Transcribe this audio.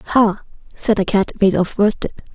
"Ha," said the cat, a bit of worsted.